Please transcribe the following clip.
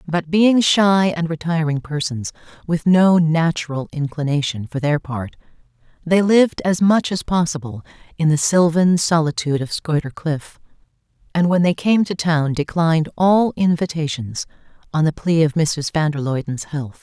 But being shy and retiring persons with no natural inclination for their part, they lived as much as possible in the sylvan solitude of Skuyter Cliff, and when they came to town declined all invitations on the plea of Mrs. van der Luyden's health.